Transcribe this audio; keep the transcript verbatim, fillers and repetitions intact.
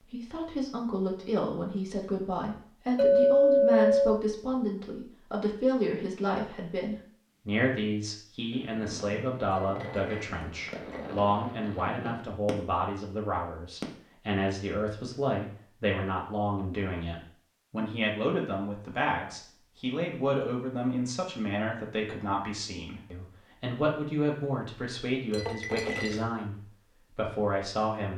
He thought his uncle looked ill when he said good-bye, and the old man spoke despondently of the failure his life had been. Near these, he and the slave Abdallah dug a trench, long and wide enough to hold the bodies of the robbers, and as the earth was light, they were not long in doing it. When he had loaded them with the bags, he laid wood over them in such a manner that they could not be seen. And what would you have more to persuade you of his wicked design? Before I saw him,